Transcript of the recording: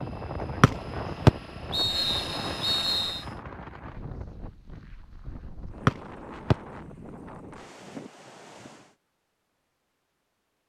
(no speech)